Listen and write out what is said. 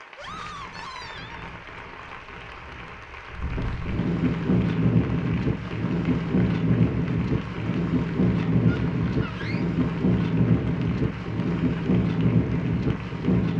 (no speech)